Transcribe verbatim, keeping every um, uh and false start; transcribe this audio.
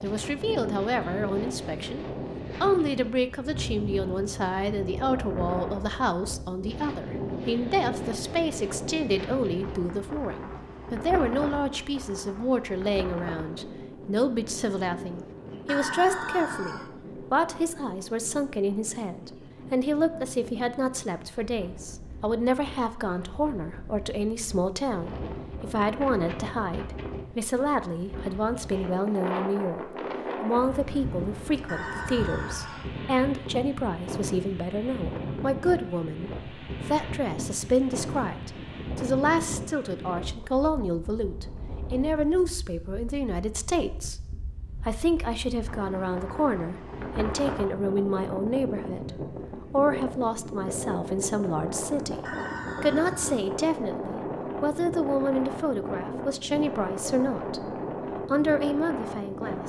It was revealed, however, on inspection, only the brick of the chimney on one side and the outer wall of the house on the other. In depth, the space extended only to the flooring, but there were no large pieces of mortar laying around, no bits of lathing. He was dressed carefully, but his eyes were sunken in his head, and he looked as if he had not slept for days. I would never have gone to Horner or to any small town if I had wanted to hide. Mister Ladley had once been well known in New York, among the people who frequent the theaters, and Jenny Brice was even better known. My good woman, that dress has been described to the last stilted arch in colonial volute in every newspaper in the United States. I think I should have gone around the corner and taken a room in my own neighborhood, or have lost myself in some large city. Could not say definitely whether the woman in the photograph was Jenny Brice or not. Under a magnifying glass,